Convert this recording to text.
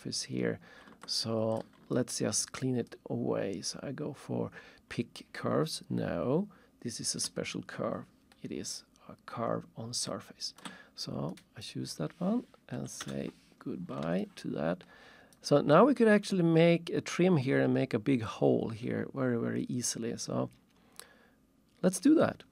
office here. So let's just clean it away. So I go for pick curves. No, this is a special curve. It is a curve on surface. So I choose that one and say goodbye to that. So now we could actually make a trim here and make a big hole here very, very easily. So let's do that.